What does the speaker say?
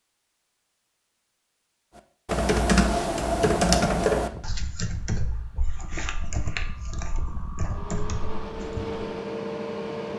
(no speech)